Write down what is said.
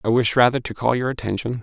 I wish rather to call your attention